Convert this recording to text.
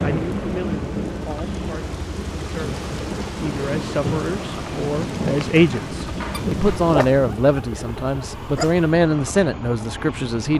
I do familiar with all parties of service, either as sufferers or as agents. He puts on an air of levity sometimes, but there ain't a man in the Senate knows the scriptures as he does.